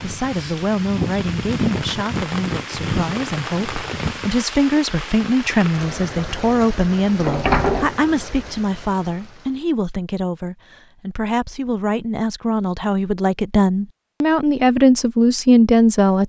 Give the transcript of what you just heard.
The sight of the well-known writing gave him a shock of mingled surprise and hope, and his fingers were faintly tremulous as they tore open the envelope. I must speak to my father, and he will think it over, and perhaps he will write and ask Ronald how he would like it done. Out in the evidence of Lucy and Denzel